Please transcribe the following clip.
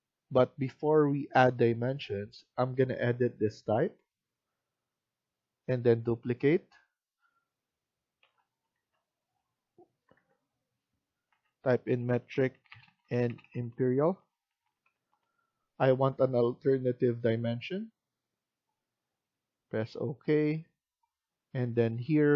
But before we add dimensions, I'm going to edit this type and then duplicate. Type in metric and imperial. I want an alternative dimension. Press OK. And then here